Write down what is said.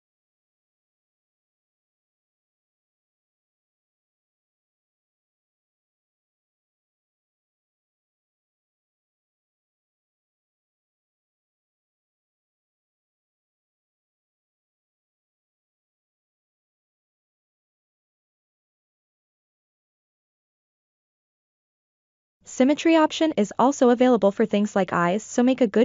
Symmetry option is also available for things like eyes, so make a good